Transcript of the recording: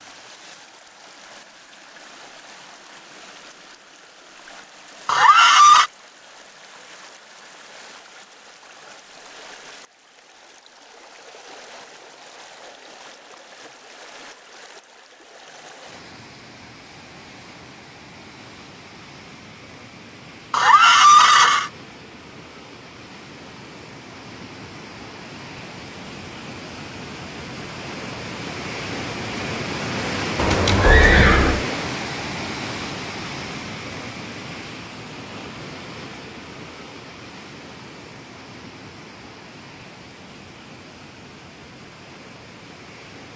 (no speech)